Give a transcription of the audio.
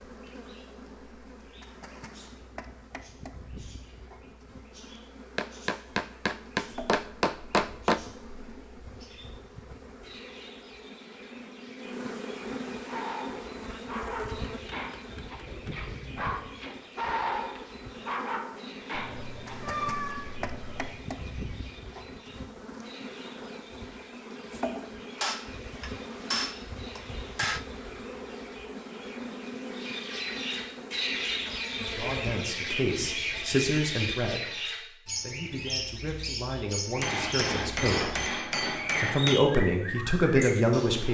Draw thence a case, scissors, and thread. Then he began to rip the lining of one of the skirts of his coat, and from the opening he took a bit of yellowish paper.